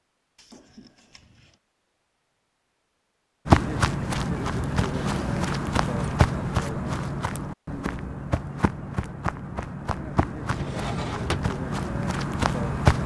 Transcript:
(no speech)